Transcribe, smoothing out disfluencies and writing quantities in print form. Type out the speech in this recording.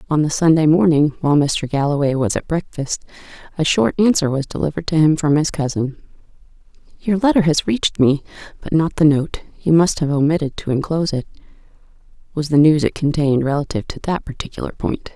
On the Sunday morning, while Mr. Galloway was at breakfast, a short answer was delivered to him from his cousin. "Your letter has reached me, but not the note. You must have omitted to enclose it," was the news it contained relative to that particular point.